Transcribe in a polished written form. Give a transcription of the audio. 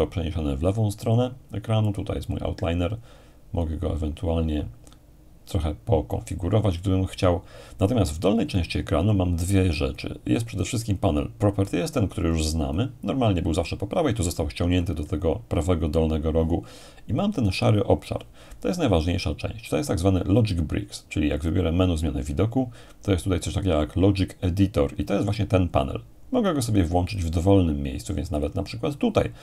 przeniesione w lewą stronę ekranu. Tutaj jest mój outliner. Mogę go ewentualnie trochę pokonfigurować, gdybym chciał. Natomiast w dolnej części ekranu mam dwie rzeczy. Jest przede wszystkim panel Property, jest ten, który już znamy. Normalnie był zawsze po prawej, tu został ściągnięty do tego prawego dolnego rogu. I mam ten szary obszar. To jest najważniejsza część. To jest tak zwany Logic Bricks, czyli jak wybiorę menu zmiany widoku, to jest tutaj coś takiego jak Logic Editor i to jest właśnie ten panel. Mogę go sobie włączyć w dowolnym miejscu, więc nawet na przykład tutaj